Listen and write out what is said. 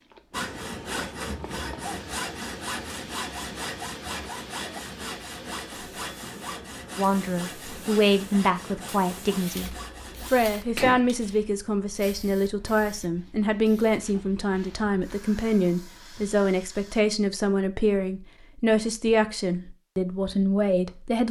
Wanderer, who waved them back with quiet dignity. Frere, who found Mrs. Vickers' conversation a little tiresome, and had been glancing from time to time at the companion, as though in expectation of someone appearing, noticed the action. Did Wat and Wade. They had